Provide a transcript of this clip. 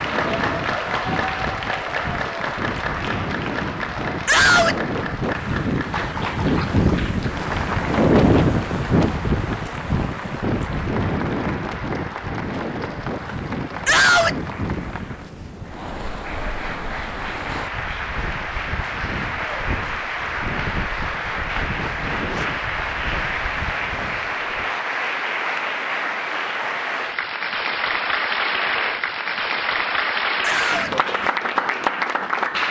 (no speech)